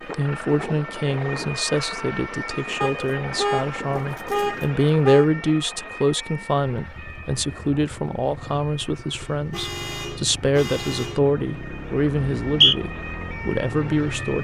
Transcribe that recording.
The unfortunate king was necessitated to take shelter in the Scottish army, and being there reduced to close confinement and secluded from all commerce with his friends, despaired that his authority, or even his liberty, would ever be restored.